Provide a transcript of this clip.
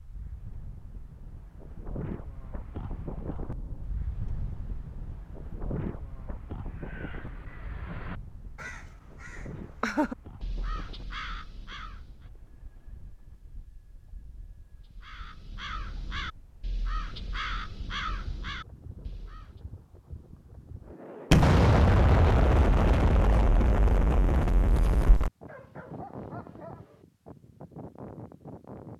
(no speech)